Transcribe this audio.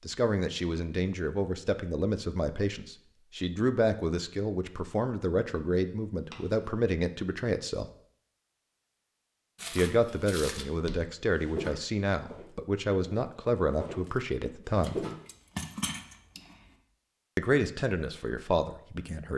Discovering that she was in danger of overstepping the limits of my patience, she drew back with a skill which performed the retrograde movement without permitting it to betray itself. She had got the better of me with a dexterity which I see now, but which I was not clever enough to appreciate at the time. "The greatest tenderness for your father," he began hurriedly.